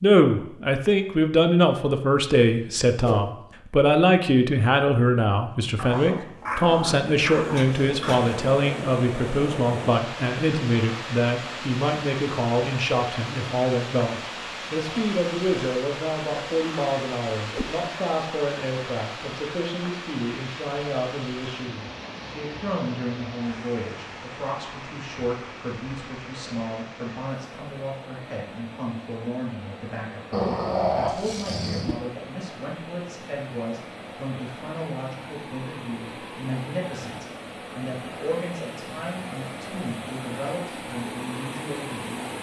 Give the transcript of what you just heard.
No, I think we've done enough for the first day, said Tom. But I'd like you to handle her now, Mr. Fenwick. Tom sent a short note to his father telling of the proposed long flight and intimated that he might make a call in Shopton if all went well. The speed of the Widger was now about 40 miles an hour, not fast for an aircraft, but sufficiently speedy in trying out a new achievement. He had grown during the whole voyage. The frocks were too short, her boots were too small, her bonnets tumbled off her head and hung forlornly at the back of her. I told my dear mother that Miss Wentworth's head was, from a chronological point of view, magnificent, and that the organs of time and tune were developed and unusual.